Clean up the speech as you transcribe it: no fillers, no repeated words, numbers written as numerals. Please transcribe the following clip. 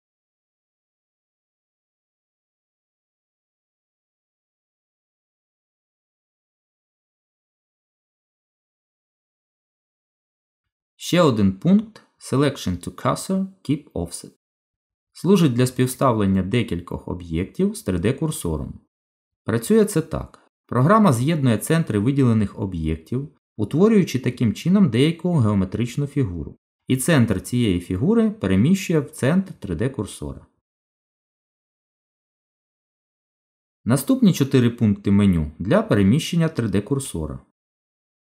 Ще один пункт Selection to Cursor Keep Offset служить для співставлення декількох об'єктів з 3D-курсором. Працює це так. Програма з'єднує центри виділених об'єктів, утворюючи таким чином деяку геометричну фігуру. І центр цієї фігури переміщує в центр 3D-курсора. Наступні 4 пункти меню для переміщення 3D-курсора.